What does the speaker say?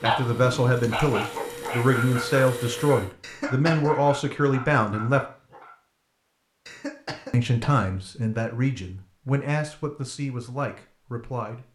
After the vessel had been pillaged, the rigging and sails destroyed, the men were all securely bound and left. Ancient times in that region, when asked what the sea was like, replied,